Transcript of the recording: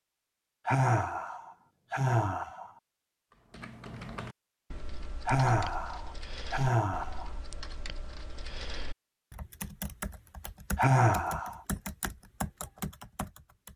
(no speech)